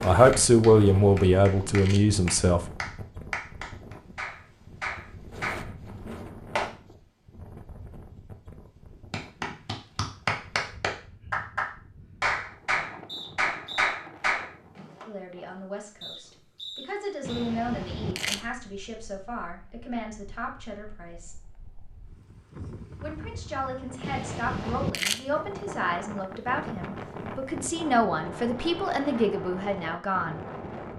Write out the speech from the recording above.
I hope Sir William will be able to amuse himself. On the west coast. Because it is little known in the east and has to be shipped so far, it commands the top cheddar price. When Prince Jollikin's head stopped rolling, he opened his eyes and looked about him, but could see no one, for the people and the gigaboo had now gone.